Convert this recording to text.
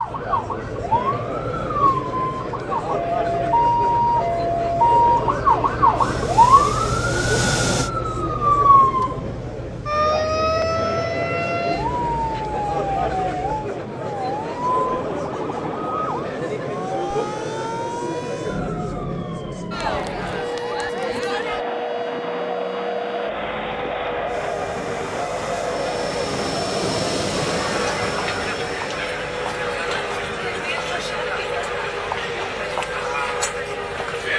(no speech)